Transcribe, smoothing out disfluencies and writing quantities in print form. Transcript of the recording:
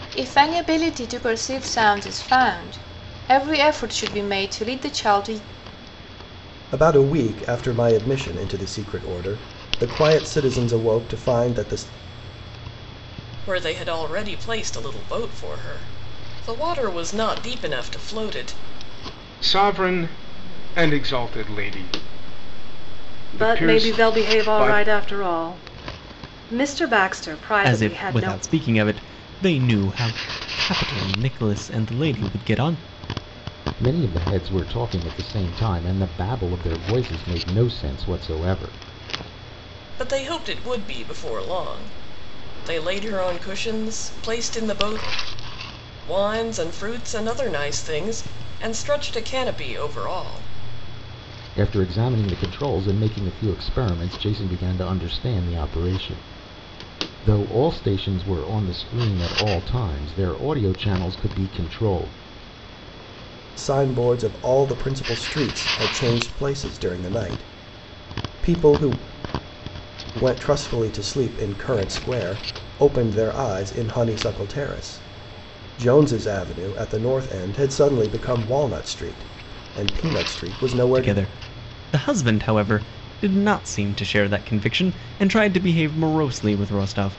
If any ability to perceive sounds is found, every effort should be made to lead the child to... About a week after my admission into the secret order, the quiet citizens awoke to find that where they had already placed a little boat for her. The water was not deep enough to float it. Sovereign and exalted lady. But maybe they'll behave all right after all. Mr. Baxter privately had no... As if, without speaking of it, they knew how capitally Nicholas and the lady would get on. Many of the heads were talking at the same time, and the babble of their voices made no sense whatsoever. But they hoped it would be before long. They laid her on cushions, placed in the boat wines and fruits and other nice things, and stretched a canopy over all. After examining the controls and making a few experiments, Jason began to understand the operation. Though all stations were on the screen at all times, their audio channels could be controlled. Signboards of all the principal streets had changed places during the night. People who went trustfully to sleep in Currant Square opened their eyes in Honeysuckle Terrace. Jones's Avenue at the north end had suddenly become Walnut Street, and Peanut Street was nowhere together. The husband, however, did not seem to share that conviction and tried to behave morosely with Rostov.